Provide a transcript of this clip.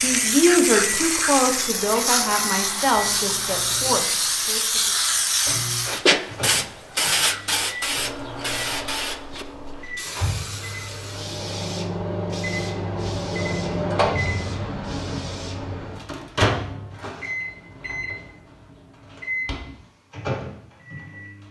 These views are too close to those I have myself to step forth.